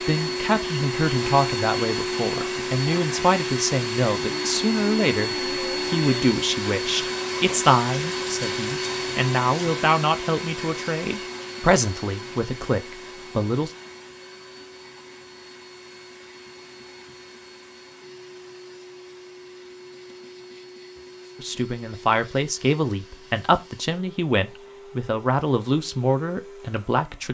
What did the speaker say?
The captain had heard him talking that way before, and knew in spite of his saying no that sooner or later he would do as she wished. "It's thine," said he, "and now wilt thou not help me to a trade?" Presently, with a click, a little stooping in the fireplace gave a leap, and up the chimney he went with a rattle of loose mortar and a black